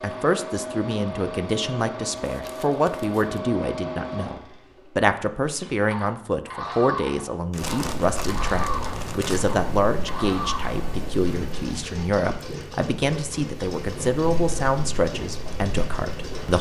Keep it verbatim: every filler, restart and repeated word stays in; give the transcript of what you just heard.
At first, this threw me into a condition like despair, for what we were to do I did not know. But after persevering on foot for four days along the deep rusted track, which is of that large gauge type peculiar to Eastern Europe, I began to see that there were considerable sound stretches, and took heart. The